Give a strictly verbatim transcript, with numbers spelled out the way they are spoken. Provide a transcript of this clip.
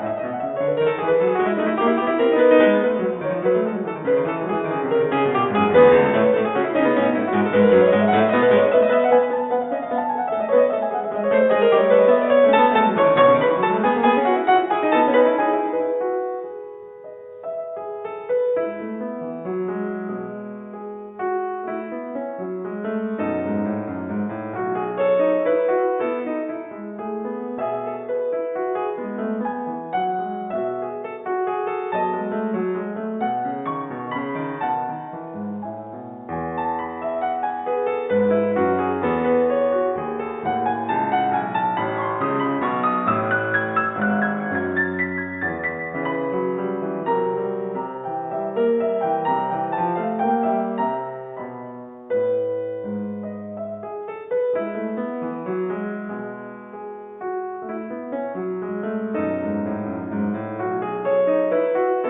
(no speech)